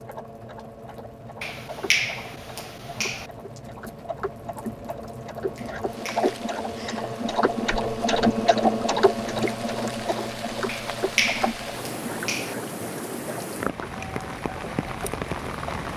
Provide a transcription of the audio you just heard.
(no speech)